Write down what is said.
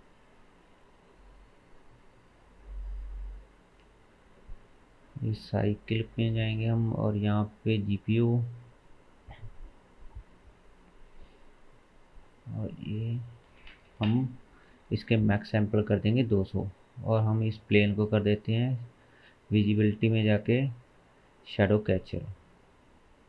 इस साइकिल पे जाएंगे हम और यहाँ पे जीपीयू और ये हम इसके मैक्स सैंपल कर देंगे 200 और हम इस प्लेन को कर देते हैं विजिबिलिटी में जाके शैडो कैचर।